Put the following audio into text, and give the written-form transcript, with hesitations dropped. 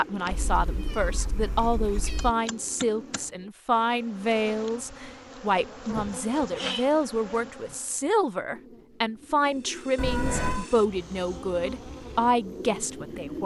when I saw them first that all those fine silks and fine veils, why, Mam'zelle, their veils were worked with silver, and fine trimmings boded no good. I guessed what they were.